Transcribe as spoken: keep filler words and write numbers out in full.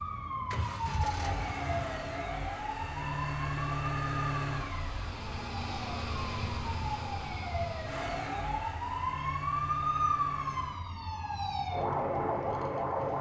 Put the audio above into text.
(no speech)